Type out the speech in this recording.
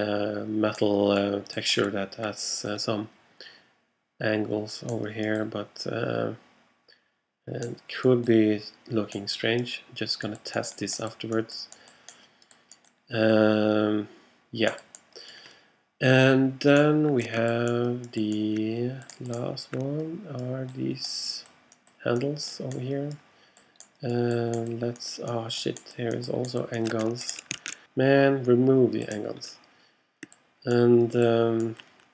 metal texture that has some angles over here, but it could be looking strange. I'm just gonna test this afterwards. Yeah, and then we have the last one are these handles over here. Let's, oh shit, here is also N-guns. Man, remove the N-guns. And